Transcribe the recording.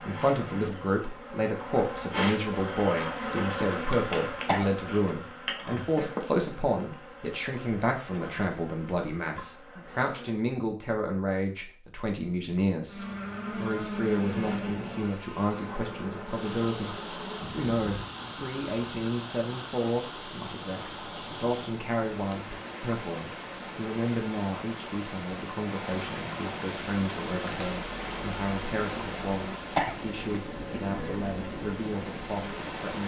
In front of the little group lay the corpse of the miserable boy whom Sarah Purfoy had led to ruin, and forced close upon, yet shrinking back from the trampled and bloody mass, crouched in mingled terror and rage, the 20 mutineers. Maurice Frere was not in the humour to argue questions of probability. "You know, 3-18-7-4, muttered Rex. "Go off and carry one." Purfoy, who remembered now each detail of the conversation he had so strangely overheard, and how imperative it was, issued, without delay, to reveal the plot of the threatened